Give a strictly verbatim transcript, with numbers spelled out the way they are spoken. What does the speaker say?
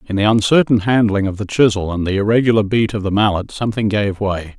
In the uncertain handling of the chisel and the irregular beat of the mallet, something gave way.